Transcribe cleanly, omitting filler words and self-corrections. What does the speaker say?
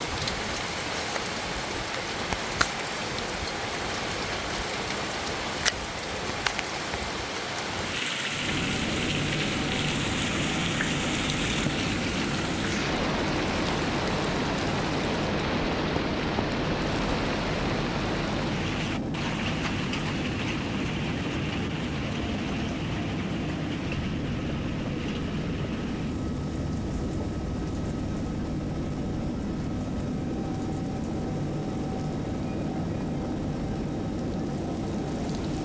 (no speech)